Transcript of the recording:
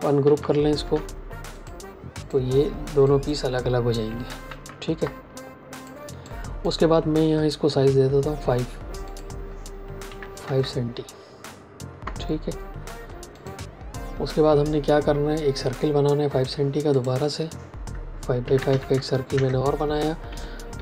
Ungroup कर लें इसको, तो ये दोनों पीस अलग अलग हो जाएंगे। ठीक है, उसके बाद मैं यहाँ इसको साइज़ दे देता हूँ 5 सेंटी। ठीक है, उसके बाद हमने क्या करना है, एक सर्किल बनाना है 5 सेंटी का। दोबारा से 5 बाई 5 का एक सर्किल मैंने और बनाया।